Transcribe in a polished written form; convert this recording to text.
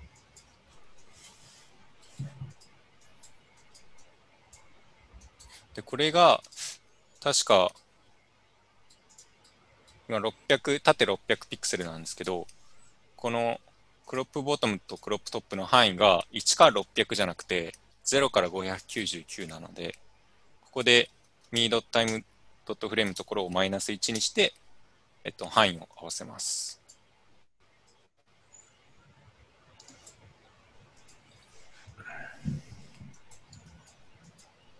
で、これが確か今縦600ピクセルなんですけど、このクロップボトムとクロップトップの範囲が1から600じゃなくて0から599なので、ここでme.time.frame のところを-1にして、範囲を合わせます。